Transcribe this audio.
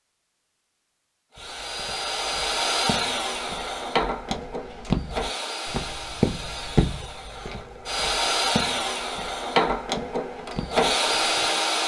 (no speech)